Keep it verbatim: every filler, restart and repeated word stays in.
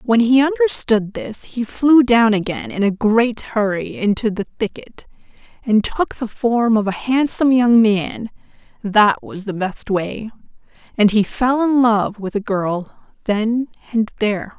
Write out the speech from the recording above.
When he understood this, he flew down again in a great hurry into the thicket, and took the form of a handsome young man. That was the best way. And he fell in love with the girl then and there.